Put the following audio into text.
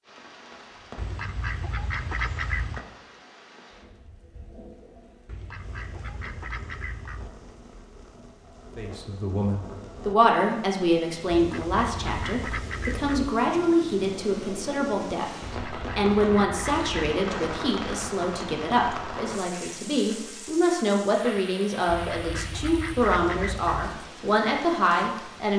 Face of the woman. The water, as we have explained in the last chapter, becomes gradually heated to a considerable depth, and when once saturated with heat is slow to give it up, is likely to be, we must know what the readings of at least 2 barometers are, one at the high and